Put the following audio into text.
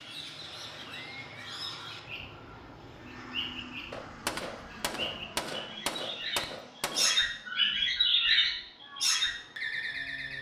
(no speech)